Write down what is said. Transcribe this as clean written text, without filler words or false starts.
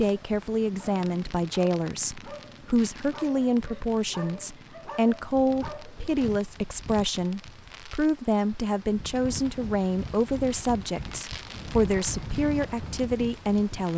day carefully examined by jailers, whose Herculean proportions and cold, pitiless expression prove them to have been chosen to reign over their subjects for their superior activity and intelligence.